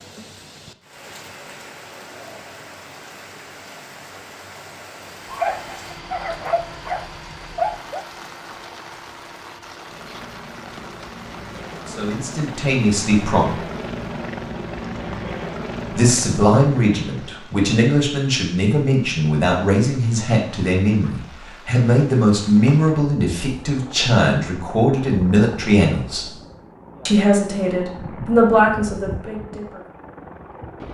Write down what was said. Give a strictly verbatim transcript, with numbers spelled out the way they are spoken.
So instantaneously prompt. This sublime regiment, which an Englishman should never mention without raising his hat to their memory, had made the most memorable and effective charge recorded in military annals. She hesitated. From the blackness of the Big Dipper